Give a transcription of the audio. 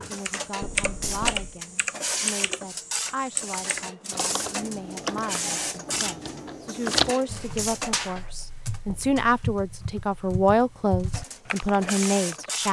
When it was brought upon Falada again, the maid said, I shall ride upon Falada, and you may have my horse instead. So she was forced to give up her horse, and soon afterwards to take off her royal clothes and put on her maid's shadow.